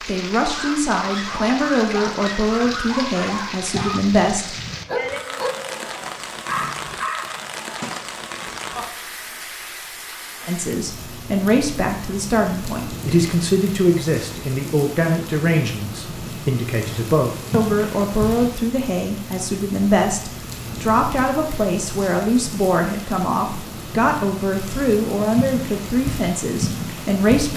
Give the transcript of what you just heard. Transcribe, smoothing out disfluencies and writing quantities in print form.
They rushed inside, clambered over or burrowed through the hay as suited them best. And raced back to the starting point. It is considered to exist in the organic derangements indicated above. Over or burrowed through the hay as suited them best, dropped out of a place where a loose board had come off, got over, through, or under the 3 fences, and raced back